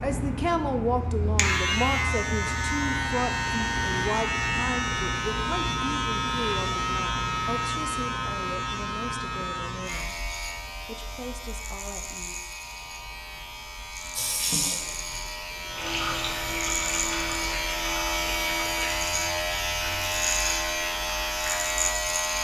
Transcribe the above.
As the camel walked along, the marks of his 2 front feet and right hind foot were quite even clear on the ground. I kissed Elliot in a most agreeable manner, which placed us all at ease.